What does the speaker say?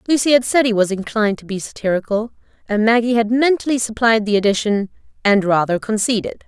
Lucy had said he was inclined to be satirical, and Maggie had mentally supplied the addition, and rather conceded.